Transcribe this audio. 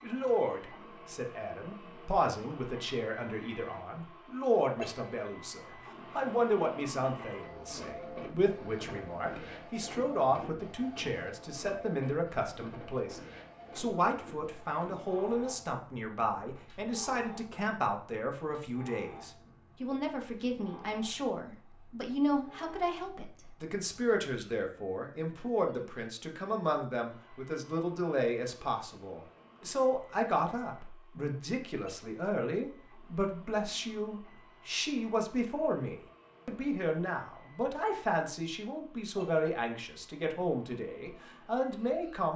"Lord!" said Adam, pausing with a chair under either arm, "Lord, Mr. Bellew, sir, I wonder what Miss Anthea will say!" With which remark, he strode off with the two chairs to set them in their accustomed places. So Whitefoot found a hole in a stump near by, and decided to camp out there for a few days. "You will never forgive me, I am sure, but you know, how could I help it?" The conspirators, therefore, implored the Prince to come among them with as little delay as possible. "So I got up, ridiculously early, but bless you, she was before me. She'd be here now, but I fancy she won't be so very anxious to get home to day, and may come